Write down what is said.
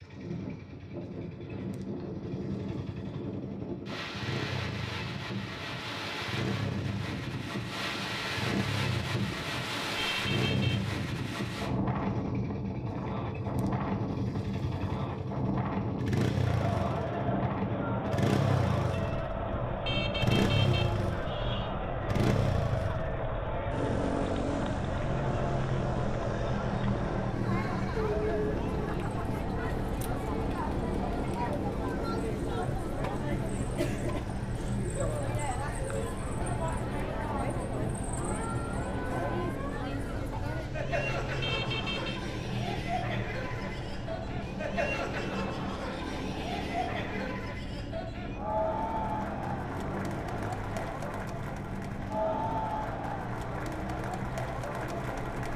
(no speech)